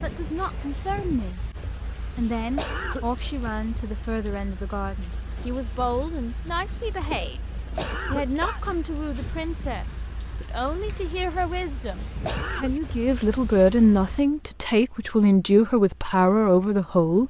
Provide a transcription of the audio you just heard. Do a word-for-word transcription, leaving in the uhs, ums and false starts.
That does not concern me. And then off she ran to the further end of the garden. He was bold and nicely behaved. He had not come to woo the princess, but only to hear her wisdom. Can you give little burden nothing to take which will endue her with power over the whole?